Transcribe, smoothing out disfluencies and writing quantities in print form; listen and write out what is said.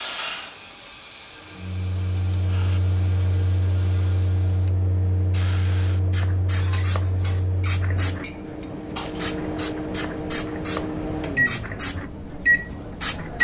(no speech)